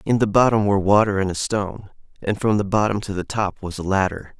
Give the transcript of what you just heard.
In the bottom were water and a stone, and from the bottom to the top was a ladder.